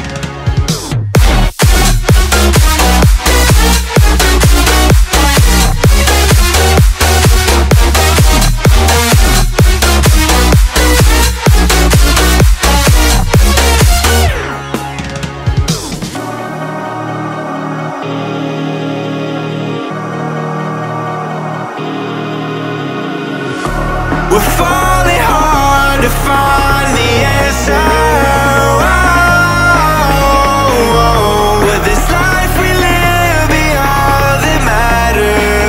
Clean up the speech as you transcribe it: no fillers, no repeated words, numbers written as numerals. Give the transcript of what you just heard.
We're falling hard to find the answer. With this life we live, be all that matters.